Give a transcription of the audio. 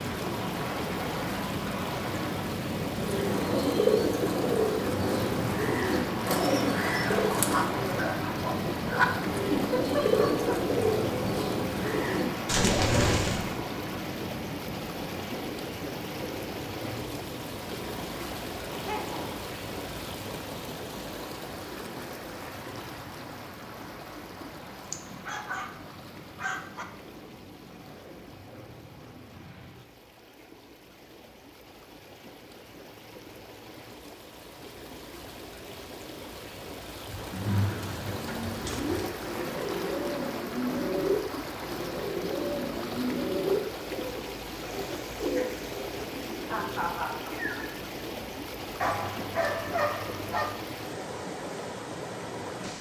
(no speech)